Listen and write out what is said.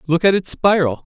Look at its spiral.